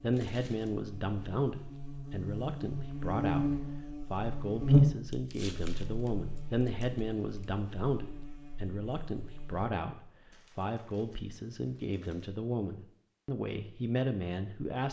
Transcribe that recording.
Then the headman was dumbfounded, and reluctantly brought out 5 gold pieces and gave them to the woman. Then the headman was dumbfounded, and reluctantly brought out 5 gold pieces and gave them to the woman. On the way he met a man who asked